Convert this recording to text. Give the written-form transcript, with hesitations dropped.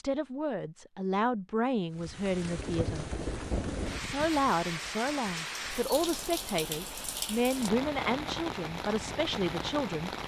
Instead of words, a loud braying was heard in the theatre. So loud and so loud that all the spectators, men, women and children, but especially the children,